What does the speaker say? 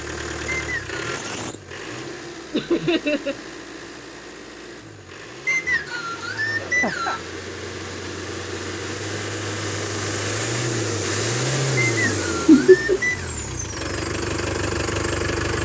(no speech)